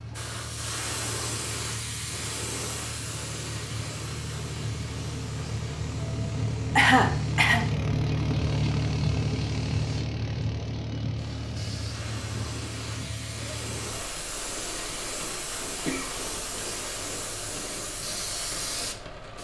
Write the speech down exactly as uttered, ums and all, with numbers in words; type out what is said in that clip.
(no speech)